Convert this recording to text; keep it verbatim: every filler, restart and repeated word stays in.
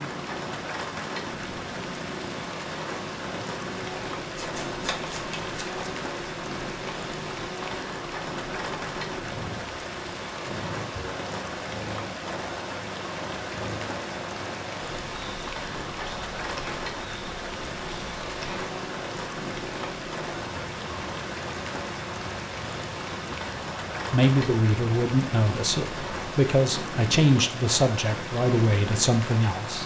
Maybe the reader wouldn't notice it, because I changed the subject right away to something else.